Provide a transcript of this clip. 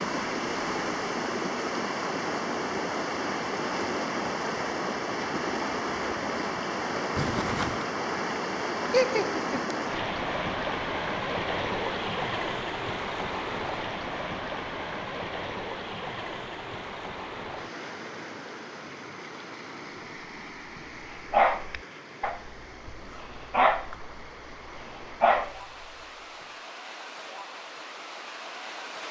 (no speech)